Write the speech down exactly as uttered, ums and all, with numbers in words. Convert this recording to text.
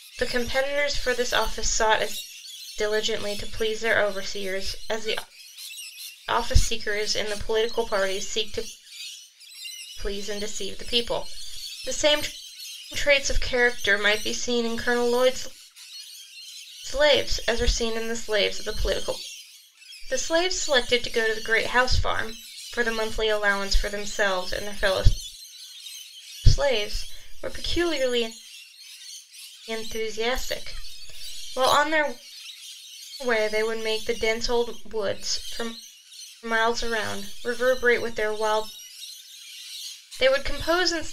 The competitors for this office sought as diligently to please their overseers as the office seekers in the political parties seek to please and deceive the people. The same tra traits of character might be seen in Colonel Lloyd's slaves as are seen in the slaves of the political. The slaves selected to go to the great house farm for the monthly allowance for themselves and their fellow slaves were peculiarly enthusiastic. While on their way they would make the dense old woods for miles around reverberate with their wild. They would compose and